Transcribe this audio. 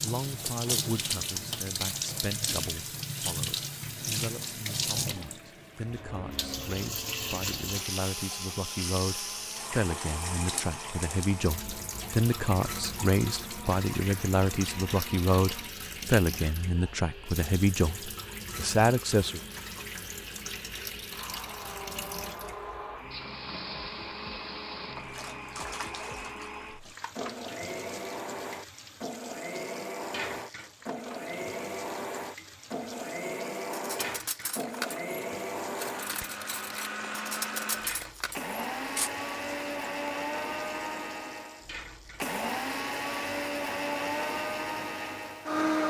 long file of woodcutters, their backs bent double, followed, enveloped in the somber light. Then the carts, raised by the irregularities of the rocky road, fell again in the track with a heavy jolt. Then the carts, raised by the irregularities of the rocky road, fell again in the track with a heavy jolt. A sad accessory.